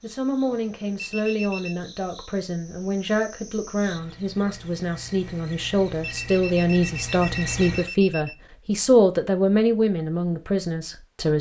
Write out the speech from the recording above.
The summer morning came slowly on in that dark prison, and when Jacques had looked round, his master was now sleeping on his shoulder, still the uneasy starting sleep of fever. He saw that there were many women among the prisoners.